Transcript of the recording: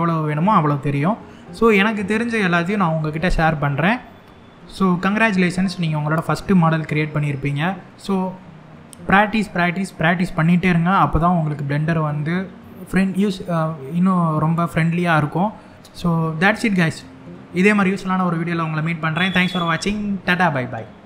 எவ்வளோ வேணுமோ அவ்வளோ தெரியும். ஸோ எனக்கு தெரிஞ்ச எல்லாத்தையும் நான் உங்ககிட்ட ஷேர் பண்ணுறேன். ஸோ கங்க்ராச்சுலேஷன்ஸ், நீங்கள் உங்களோட ஃபஸ்ட்டு மாடல் க்ரியேட் பண்ணியிருப்பீங்க. ஸோ ப்ராக்டிஸ் பண்ணிகிட்டே இருங்க. அப்போ தான் உங்களுக்கு பிளெண்டர் வந்து இன்னும் ரொம்ப ஃப்ரெண்ட்லியாக இருக்கும். So that's it guys. இதே மாதிரி யூஸ்ஃபுல்லான ஒரு வீடியோவில் உங்களை மீட் பண்ணுறேன். தேங்க்ஸ் ஃபார் வாட்சிங். Tata, bye bye.